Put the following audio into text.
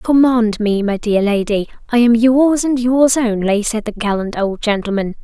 "Command me, my dear lady, I am yours and yours only," said the gallant old gentleman.